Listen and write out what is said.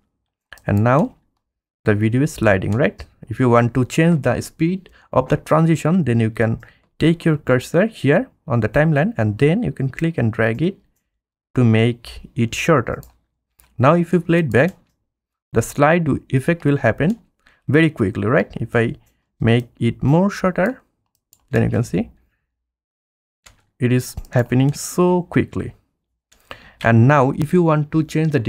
and now the video is sliding, right? If you want to change the speed of the transition, then you can take your cursor here on the timeline and then you can click and drag it to make it shorter. Now if you play it back, the slide effect will happen very quickly, right? If I make it more shorter, then you can see it is happening so quickly. And now if you want to change the